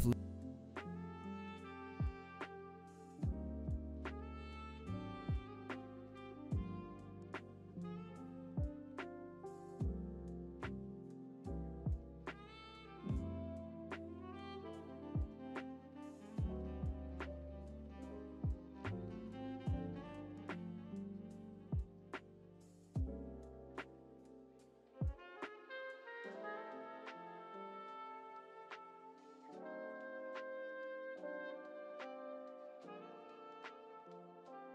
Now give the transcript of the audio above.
(no speech)